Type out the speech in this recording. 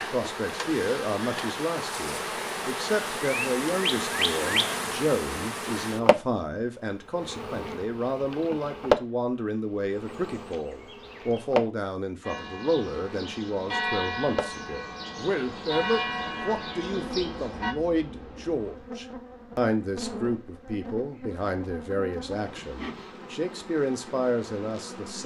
Prospects here are much as last year, except that her youngest born, Joan, is now 5 and consequently rather more likely to wander in the way of a cricket ball or fall down in front of a roller than she was 12 months ago. Well, Herbert, what do you think of Lloyd George? Behind this group of people, behind their various actions, Shakespeare inspires in us the